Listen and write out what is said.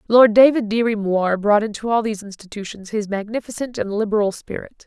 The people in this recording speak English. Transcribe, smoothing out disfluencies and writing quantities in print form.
Lord David Dirry Moir brought into all these institutions his magnificent and liberal spirit.